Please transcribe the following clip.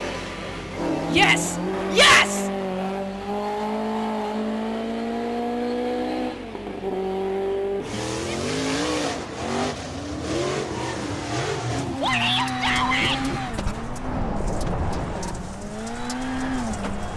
Yes! Yes! What are you doing?